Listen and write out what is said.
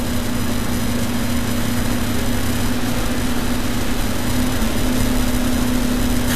(no speech)